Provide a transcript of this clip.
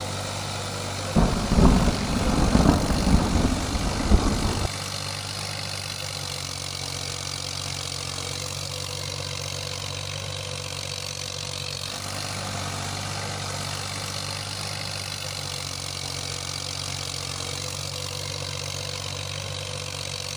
(no speech)